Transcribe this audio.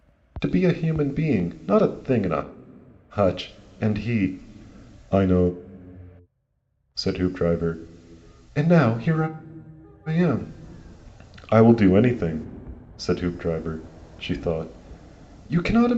To be a human being, not a thing in a hutch. And he " "I know," said Hoopdriver. "And now here I am." "I will do anything," said Hoopdriver. She thought. "You cannot